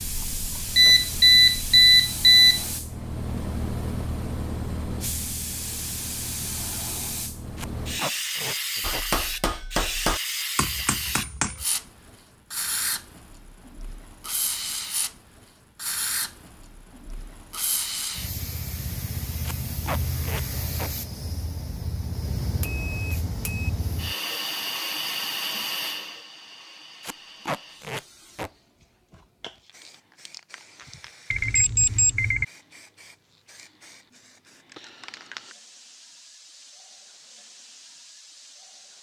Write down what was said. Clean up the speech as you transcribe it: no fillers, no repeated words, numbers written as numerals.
(no speech)